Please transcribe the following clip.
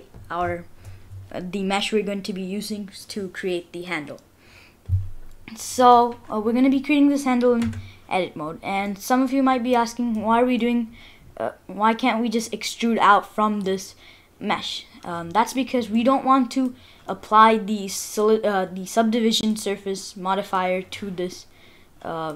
the mesh we're going to be using to create the handle. So we're going to be creating this handle in edit mode, and some of you might be asking, why can't we just extrude out from this mesh? That's because we don't want to apply the subdivision surface modifier to this